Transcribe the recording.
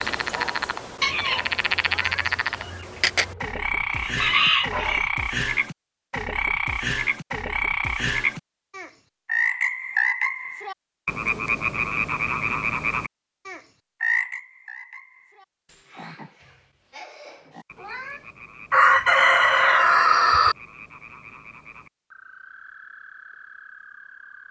(no speech)